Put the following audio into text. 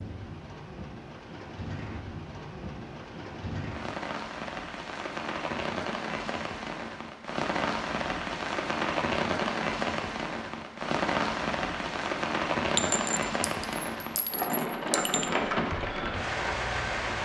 (no speech)